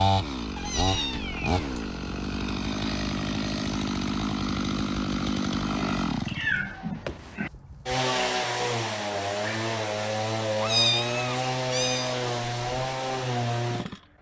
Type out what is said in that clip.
(no speech)